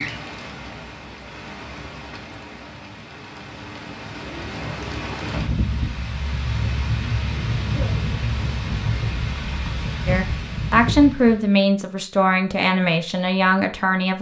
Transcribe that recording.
Action proved the means of restoring to animation a young attorney of